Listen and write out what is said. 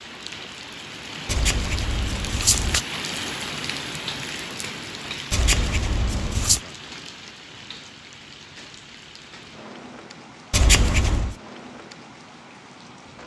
(no speech)